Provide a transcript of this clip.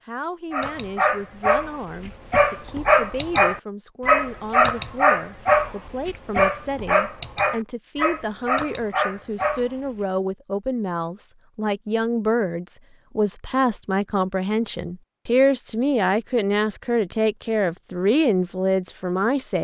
How he managed with one arm to keep the baby from squirming onto the floor, the plate from upsetting, and to feed the hungry urchins who stood in a row with open mouths, like young birds, was past my comprehension. "'Pears to me I couldn't ask her to take care of 3 invalids for my sake.